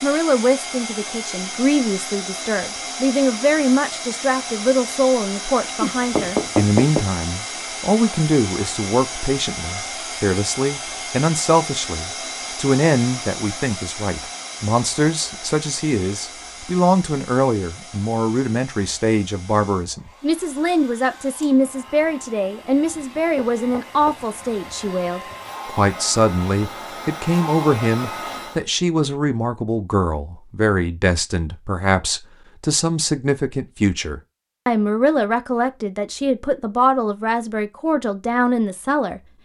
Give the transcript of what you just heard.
Marilla whisked into the kitchen, grievously disturbed, leaving a very much distracted little soul on the porch behind her. In the meantime, all we can do is to work patiently, fearlessly, and unselfishly, to an end that we think is right. Monsters, such as he is, belong to an earlier, more rudimentary stage of barbarism. Mrs. Lynde was up to see Mrs. Barry today, and Mrs. Barry was in an awful state, she wailed. Quite suddenly, it came over him that she was a remarkable girl, very destined, perhaps, to some significant future. Marilla recollected that she had put the bottle of raspberry cordial down in the cellar,